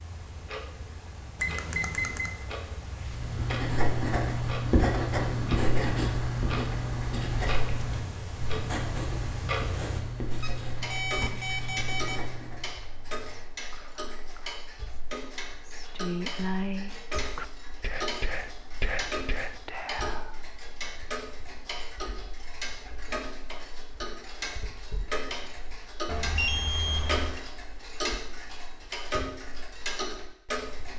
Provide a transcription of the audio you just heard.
Street light.